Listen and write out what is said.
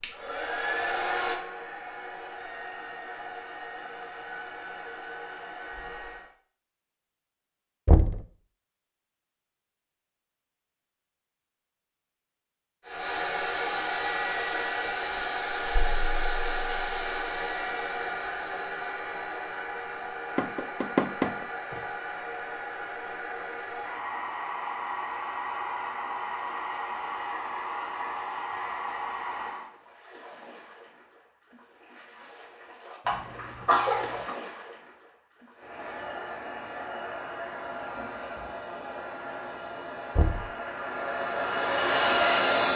(no speech)